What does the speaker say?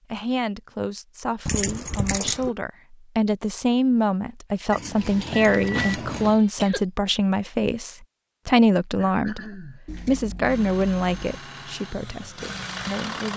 A hand closed softly on my shoulder, and at the same moment I felt something hairy and cologne-scented brushing my face. Tiny looked alarmed. "Mrs. Gardner wouldn't like it," she protested.